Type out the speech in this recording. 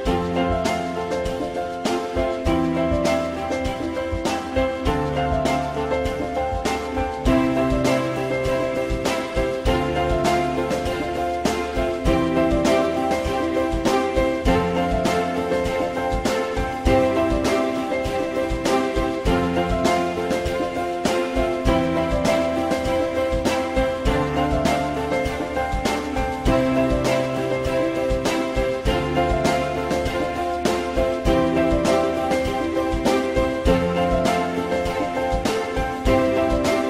(no speech)